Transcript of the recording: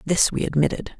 This we admitted.